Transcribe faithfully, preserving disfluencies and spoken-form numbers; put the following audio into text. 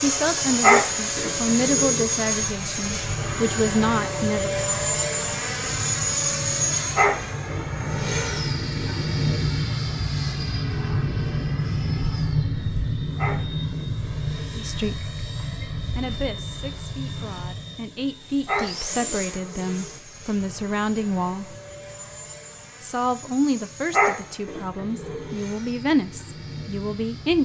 He felt under his feet a formidable disaggregation, which was not inevitable. The street. An abyss six feet broad and eight feet deep separated them from the surrounding wall. Solve only the first of the two problems, you will be Venice. You will be England.